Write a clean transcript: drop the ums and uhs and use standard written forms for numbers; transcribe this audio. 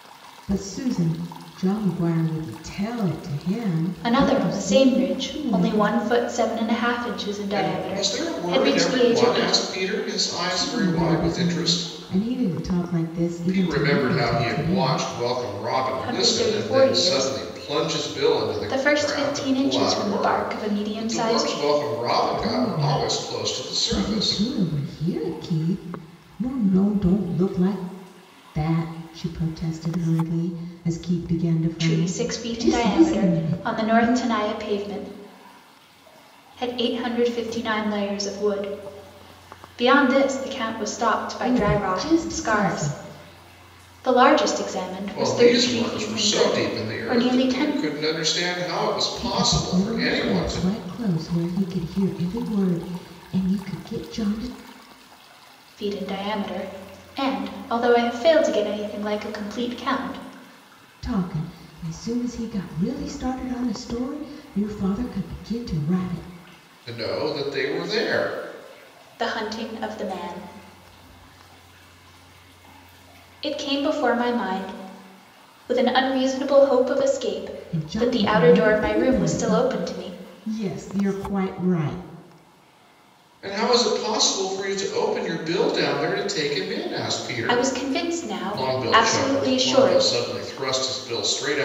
But Susan, John Maguire wouldn't tell it to him. Another of the same ridge, only 1 foot 7½ inches in diameter, had reached the age of 8. Asked Peter, his eyes very wide with interest. And he didn't talk like this. He remembered how he had watched Welcome Robin listen and then suddenly plunge his bill into the first 15 inches from the bark of a medium-sized tree. Welcome Robin got always close to the surface. What are you doing over here, Keith? No, don't look like that, she protested hurriedly as Keith began to frown. Tree 6 feet in diameter on the North Tenaya pavement had 859 layers of wood. Beyond this, the count was stopped by dry rot and scars. The largest examined was 33 feet in length, or nearly 10. He couldn't understand how it was possible for anyone to. Right close where he could hear every word, and you could get John to. Feet in diameter, and although I have failed to get anything like a complete count. Talking, and as soon as he got really started on a story, your father could begin to write it. To know that they were there. The hunting of the man. It came before my mind, with an unreasonable hope of escape, that the outer door of my room was still open to me. Yes, you're quite right. And how is it possible for you to open your bill down there to take him in? Asked Peter. I was convinced now, absolutely assured. Suddenly thrust his bill straight